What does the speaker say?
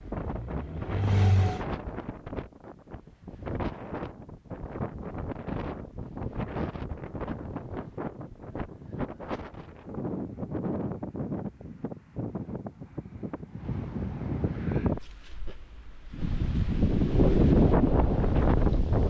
(no speech)